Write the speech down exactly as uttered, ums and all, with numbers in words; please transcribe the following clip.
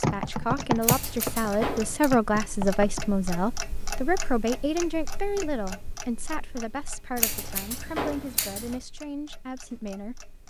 spatchcock and a lobster salad with several glasses of iced Moselle, the reprobate ate and drank very little, and sat for the best part of the time crumbling his bread in a strange, absent manner,